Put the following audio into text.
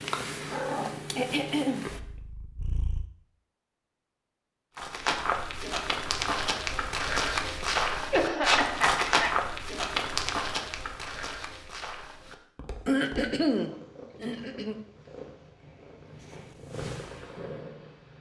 (no speech)